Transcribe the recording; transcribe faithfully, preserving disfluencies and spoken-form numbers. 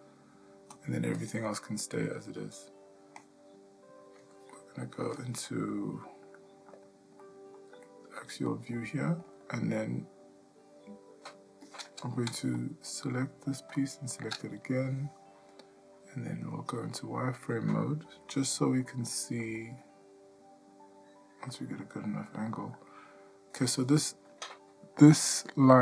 and then everything else can stay as it is. We're going to go into axial view here, and then I'm going to select this piece and select it again, and then we'll go into wireframe mode just so we can see once we get a good enough angle. Okay, so this this line